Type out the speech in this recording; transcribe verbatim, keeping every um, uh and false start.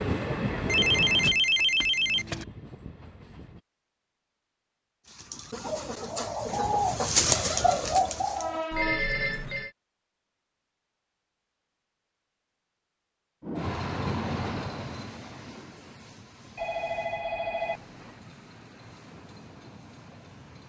(no speech)